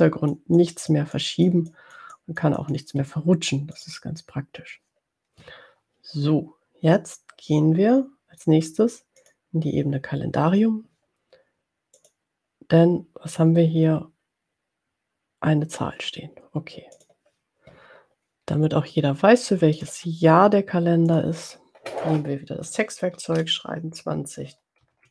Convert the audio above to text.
Hintergrund nichts mehr verschieben und kann auch nichts mehr verrutschen. Das ist ganz praktisch. So, jetzt gehen wir als nächstes in die Ebene Kalendarium. Denn was haben wir hier? Eine Zahl stehen. Okay. Damit auch jeder weiß, für welches Jahr der Kalender ist, nehmen wir wieder das Textwerkzeug, schreiben 2023